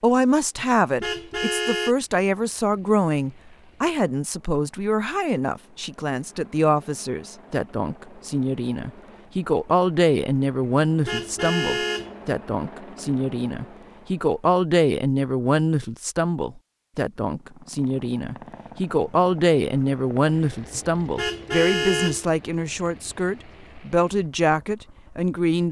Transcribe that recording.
Oh, I must have it. It's the first I ever saw growing. I hadn't supposed we were high enough. She glanced at the officers. That donk, signorina. He go all day and never one little stumble. That donk, signorina. He go all day and never one little stumble. That donk, signorina. He go all day and never one little stumble. Very businesslike in her short skirt, belted jacket, and green